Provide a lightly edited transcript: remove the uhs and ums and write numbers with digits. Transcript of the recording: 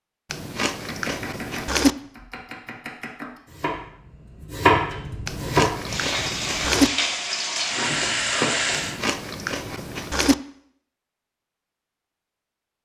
(no speech)